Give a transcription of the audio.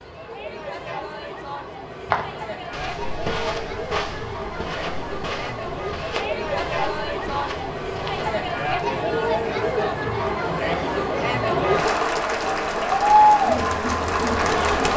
(no speech)